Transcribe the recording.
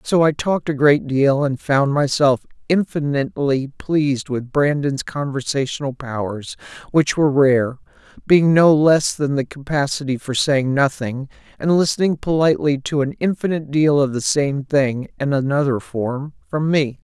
So I talked a great deal and found myself infinitely pleased with Brandon's conversational powers, which were rare, being no less than the capacity for saying nothing and listening politely to an infinite deal of the same thing in another form from me.